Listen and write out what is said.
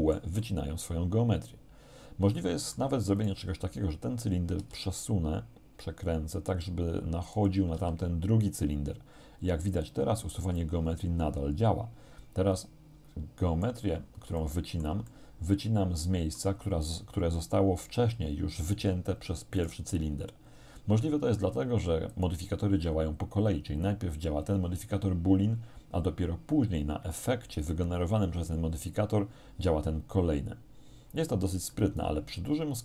wycinają swoją geometrię. Możliwe jest nawet zrobienie czegoś takiego, że ten cylinder przekręcę tak, żeby nachodził na tamten drugi cylinder. Jak widać teraz, usuwanie geometrii nadal działa. Teraz geometrię, którą wycinam z miejsca, które zostało wcześniej już wycięte przez pierwszy cylinder. Możliwe to jest dlatego, że modyfikatory działają po kolei, czyli najpierw działa ten modyfikator boolean, a dopiero później na efekcie wygenerowanym przez ten modyfikator działa ten kolejny. Jest to dosyć sprytne, ale przy dużym